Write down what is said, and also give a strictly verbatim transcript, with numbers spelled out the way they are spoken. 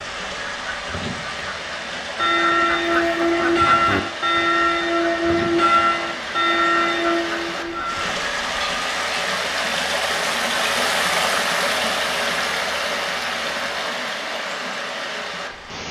(no speech)